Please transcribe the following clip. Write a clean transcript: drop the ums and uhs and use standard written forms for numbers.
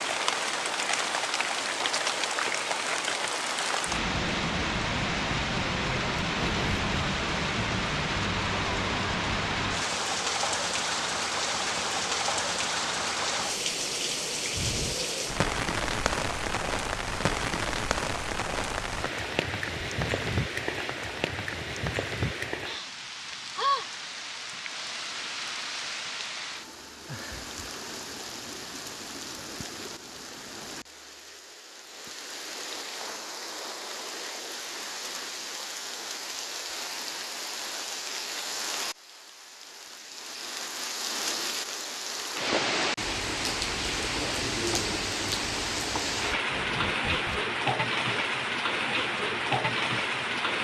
(no speech)